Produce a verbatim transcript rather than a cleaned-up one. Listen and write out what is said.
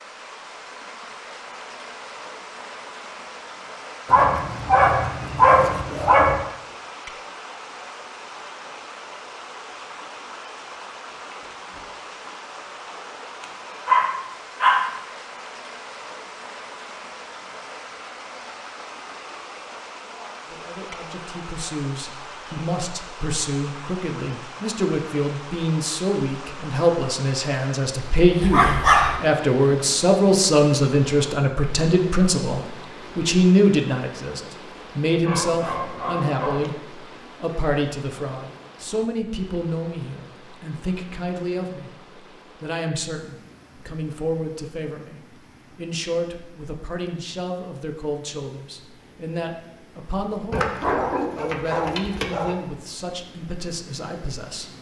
Whatever object he pursues, he must pursue crookedly. Mister Whitfield, being so weak and helpless in his hands as to pay you, afterwards, several sums of interest on a pretended principal, which he knew did not exist, made himself, unhappily, a party to the fraud. So many people know me here, and think kindly of me, that I am certain, coming forward to favor me. In short, with a parting shove of their cold shoulders, in that, upon the whole, I would rather leave England with such impetus as I possess,